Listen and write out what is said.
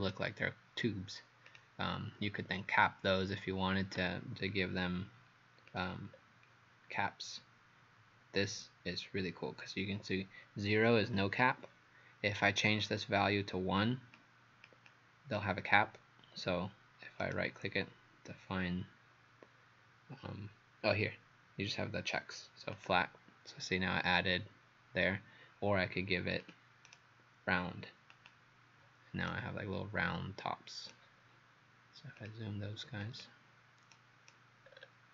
look like they're tubes. You could then cap those if you wanted to give them caps. This is really cool because you can see 0 is no cap. If I change this value to 1, they'll have a cap. So if I right click it, define, oh, here you just have the checks, so flat. So see, now I added there, or I could give it round. Now I have like little round tops. So if I zoom those guys,